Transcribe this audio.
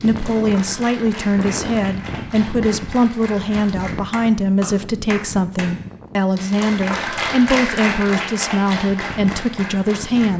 Napoleon slightly turned his head and put his plump little hand out behind him as if to take something. Alexander and both emperors dismounted and took each other's hands.